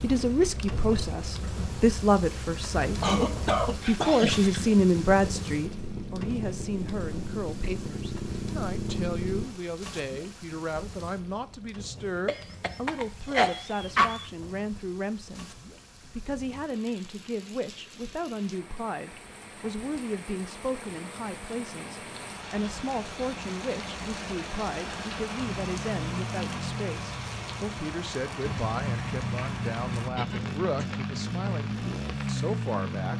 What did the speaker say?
It is a risky process, this love at first sight. Before she has seen him in Bradstreet, or he has seen her in curl papers. Didn't I tell you the other day, Peter Rabbit, that I'm not to be disturbed? A little thrill of satisfaction ran through Remsen, because he had a name to give which, without undue pride, was worthy of being spoken in high places, and a small fortune which, with due pride, he could leave at his end without disgrace. So Peter said goodbye and kept on down the Laughing Brook with a smiling so far back